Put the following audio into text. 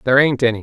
There ain't any.